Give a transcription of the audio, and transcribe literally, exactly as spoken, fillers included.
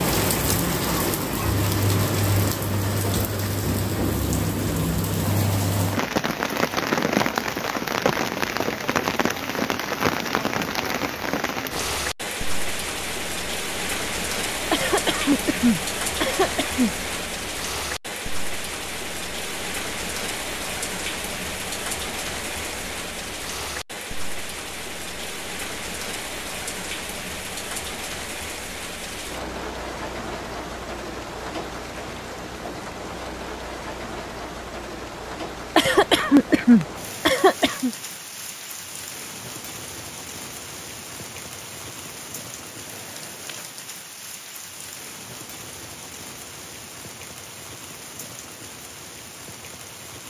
(no speech)